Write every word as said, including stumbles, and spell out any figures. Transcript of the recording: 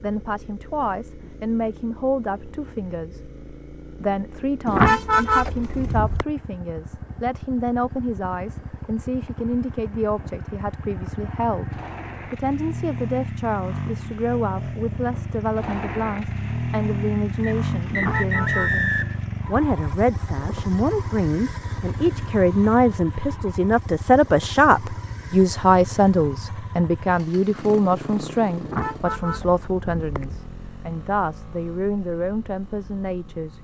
then pat him twice and make him hold up two fingers, then three times and have him put up three fingers. Let him then open his eyes and see if he can indicate the object he had previously held. The tendency of the deaf child is to grow up with less development of lungs and of the imagination than hearing children. One had a red sash and one a green, and each carried knives and pistols enough to set up a shop. Use high sandals and become beautiful not from strength but from slothful tenderness, and thus they ruin their own tempers and natures